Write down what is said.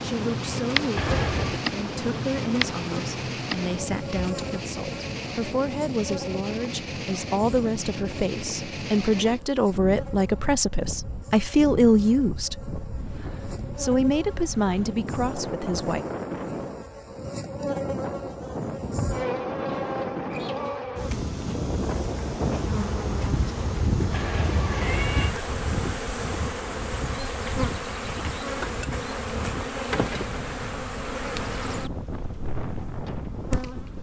She looked so weak, and took her in his arms, and they sat down to consult. Her forehead was as large as all the rest of her face, and projected over it like a precipice. I feel ill-used. So he made up his mind to be cross with his wife.